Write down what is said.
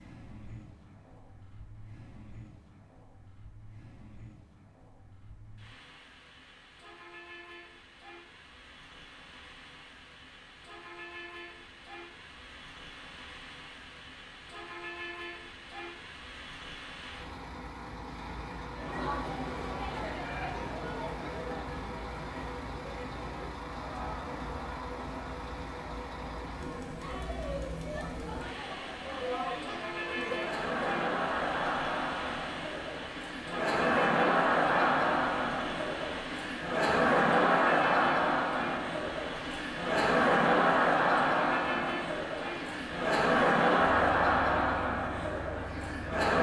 (no speech)